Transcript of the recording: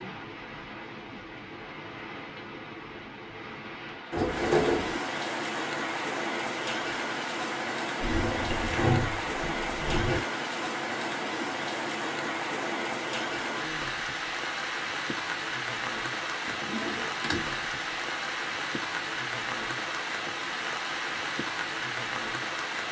(no speech)